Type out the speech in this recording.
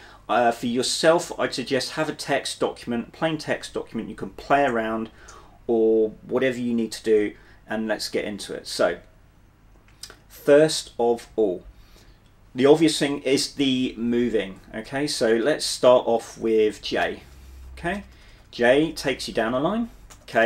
For yourself, I'd suggest have a text document, plain text document you can play around, or whatever you need to do, and let's get into it. So first of all, the obvious thing is the moving. Okay, so let's start off with J. Okay, J takes you down a line.